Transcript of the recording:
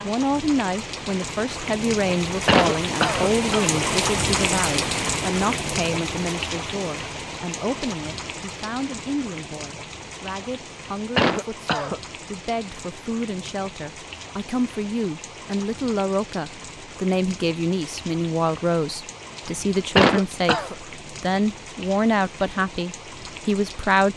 One autumn night, when the first heavy rains were falling and cold winds whistled through the valley, a knock came at the minister's door, and opening it, he found an Indian boy, ragged, hungry and footsore, who begged for food and shelter. "I come for you, and little La Roca," the name he gave Eunice, meaning wild rose, to see the children safe. Then, worn out but happy, he was proud